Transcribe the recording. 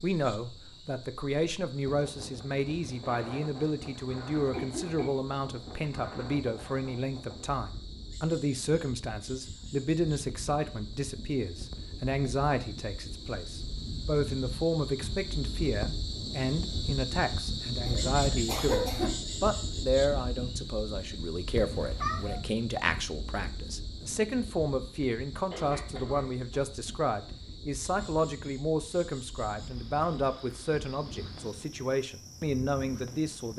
We know that the creation of neurosis is made easy by the inability to endure a considerable amount of pent-up libido for any length of time. Under these circumstances, libidinous excitement disappears and anxiety takes its place, both in the form of expectant fear and in attacks and anxiety equivalent. But there, I don't suppose I should really care for it when it came to actual practice. The second form of fear, in contrast to the one we have just described, is psychologically more circumscribed and bound up with certain objects or situations, in knowing that this or